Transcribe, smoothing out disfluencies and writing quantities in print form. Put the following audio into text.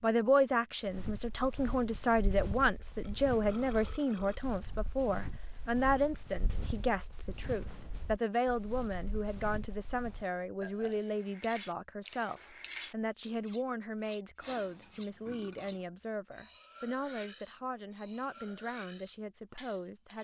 By the boy's actions, Mr. Tulkinghorn decided at once that Joe had never seen Hortense before, and that instant he guessed the truth, that the veiled woman who had gone to the cemetery was really Lady Dedlock herself, and that she had worn her maid's clothes to mislead any observer. The knowledge that Hawdon had not been drowned as she had supposed had